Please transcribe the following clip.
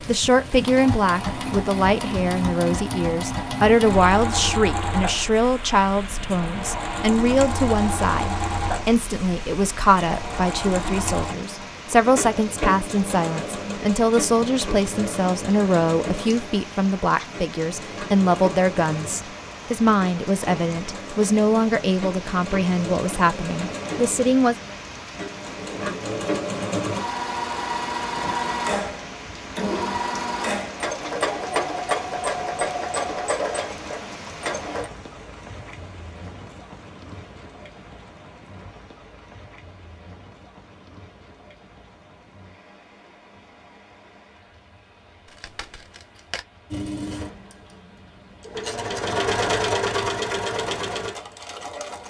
The short figure in black, with the light hair and the rosy ears, uttered a wild shriek in a shrill child's tones and reeled to one side. Instantly, it was caught up by 2 or 3 soldiers. Several seconds passed in silence, until the soldiers placed themselves in a row a few feet from the black figures and leveled their guns. His mind, it was evident, was no longer able to comprehend what was happening. The sitting was